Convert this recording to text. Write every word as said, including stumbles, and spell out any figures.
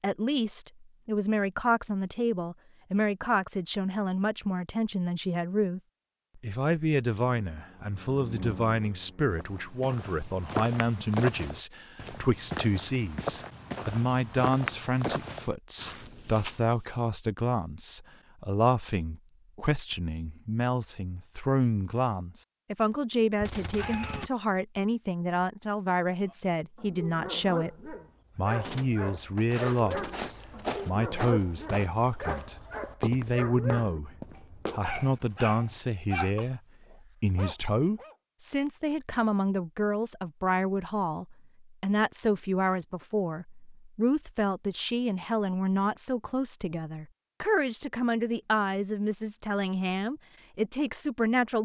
At least, it was Mary Cox on the table, and Mary Cox had shown Helen much more attention than she had Ruth. "If I be a diviner, and full of the divining spirit which wandereth on high mountain ridges, twixt two seas, at my dance frantic foot dost thou cast a glance, a laughing, questioning, melting, thrown glance." If Uncle Jabez had taken to heart anything that Aunt Elvira had said, he did not show it. "My heels reared aloft, my toes they hearkened, thee they would know. Hath not the dancer his ear in his toe?" Since they had come among the girls of Briarwood Hall, and that so few hours before, Ruth felt that she and Helen were not so close together. "Courage to come under the eyes of Missus Tellingham. It takes supernatural